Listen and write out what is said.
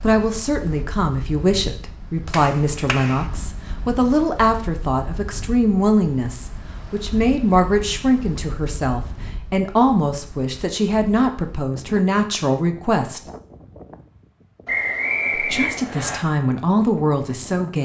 "But I will certainly come if you wish it," replied Mr. Lennox, with a little afterthought of extreme willingness, which made Margaret shrink into herself, and almost wish that she had not proposed her natural request. Just at this time, when all the world is so gay,